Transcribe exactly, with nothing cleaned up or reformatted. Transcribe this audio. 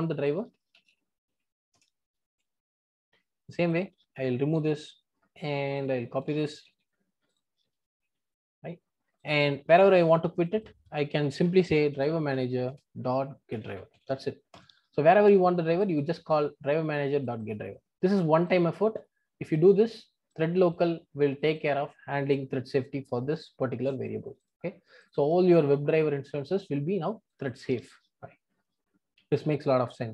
the driver. Same way, I'll remove this and I'll copy this, right? And wherever I want to quit it, I can simply say driver manager dot get driver. That's it. So wherever you want the driver, you just call driver manager dot get driver. This is one time effort. If you do this, thread local will take care of handling thread safety for this particular variable. Okay. So all your WebDriver instances will be now thread safe. Right? This makes a lot of sense.